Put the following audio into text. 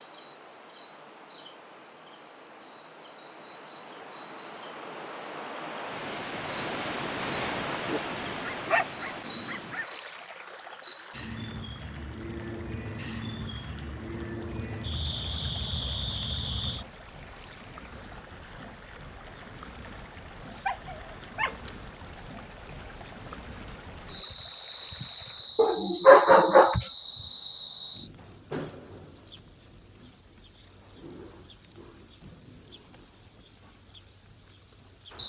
(no speech)